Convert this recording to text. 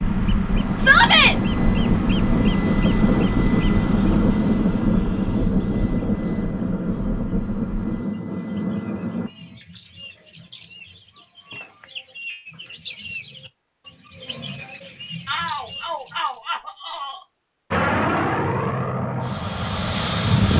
Stop it! Ow, ow, ow, ow, ow.